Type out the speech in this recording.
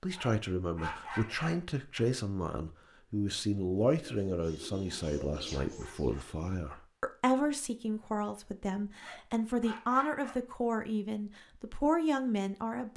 Please try to remember. We're trying to trace a man who was seen loitering around Sunnyside last night before the fire. Forever seeking quarrels with them, and for the honor of the corps even, the poor young men are